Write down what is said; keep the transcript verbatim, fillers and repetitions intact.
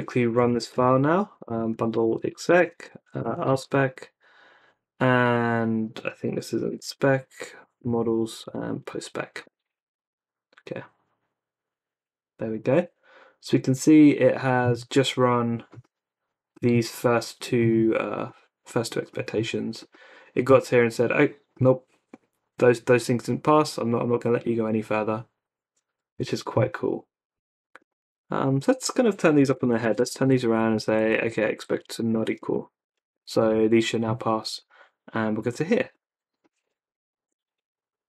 quickly run this file now, um, bundle exec, uh, rspec, and I think this is in spec, models, and postspec. Okay, there we go. So we can see it has just run these first two uh, first two expectations. It got here and said, "Oh, nope, those those things didn't pass. I'm not I'm not going to let you go any further," which is quite cool. Um, so let's kind of turn these up on their head. Let's turn these around and say, okay, expect to not equal. So these should now pass, and we'll go to here.